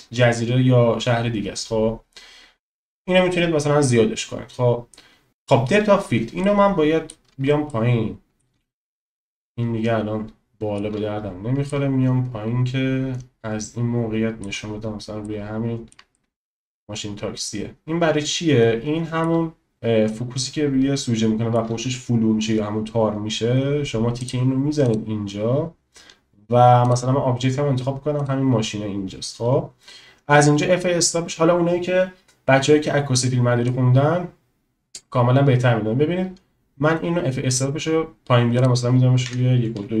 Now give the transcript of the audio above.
جزیره یا شهر دیگه است. خب اینو میتونید مثلا زیادش کنید. خب depth of field اینو من باید بیام پایین. این دیگه الان بالا به دردم نمیخوره، میام پایین که از این موقعیت نشون بدم مثلا روی همین ماشین تاکسیه. این برای چیه؟ این همون فوکوسی که روی سوژه میکنه و پشتش فلو میشه یا همون تار میشه. شما تیک این رو میزنید اینجا و مثلا من آبجکت هم انتخاب کنم همین ماشینه اینجاست. خب از اینجا اف استاپش، حالا اونایی که بچه‌هایی که عکاسی فیلمبرداری خوندن کاملا بهتر میدونن. ببینید من اینو اف استاپش رو پایین بیارم، مثلا میذارمش روی 1 و 2